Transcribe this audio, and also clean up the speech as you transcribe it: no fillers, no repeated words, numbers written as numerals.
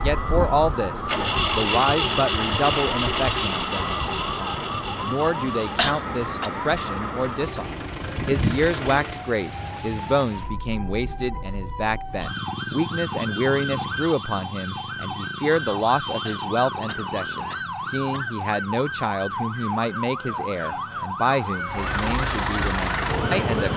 Yet for all this, the wise but redouble in affection of them, nor do they count this oppression or dishonor. His years waxed great, his bones became wasted, and his back bent. Weakness and weariness grew upon him, and he feared the loss of his wealth and possessions, seeing he had no child whom he might make his heir, and by whom his name should be remembered. And the